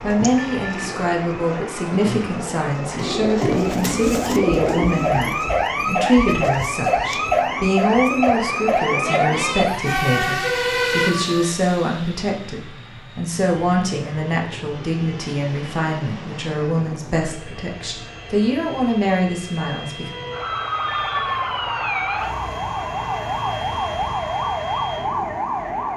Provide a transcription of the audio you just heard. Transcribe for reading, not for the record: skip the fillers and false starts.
By many indescribable but significant signs, he showed that he considered Kitty a womanhead, and treated her as such, being all the more scrupulous in the respect he paid her, because she was so unprotected, and so wanting in the natural dignity and refinement which are a woman's best protection. So you don't want to marry this Miles because